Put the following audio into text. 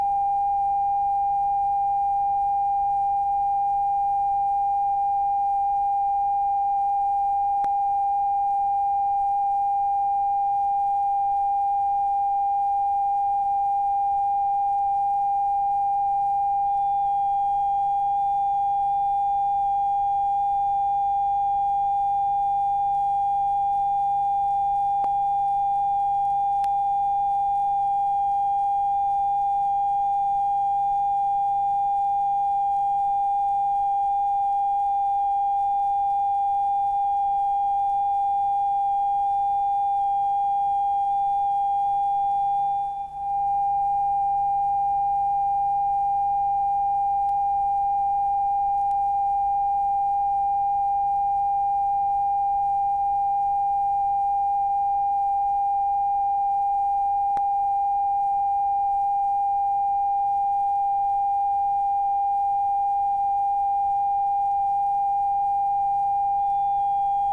(no speech)